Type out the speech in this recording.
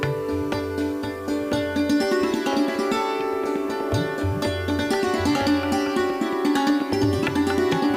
(no speech)